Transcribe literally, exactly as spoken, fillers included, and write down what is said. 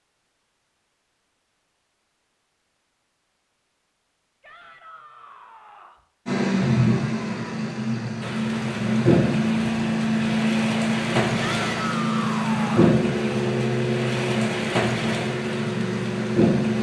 (no speech)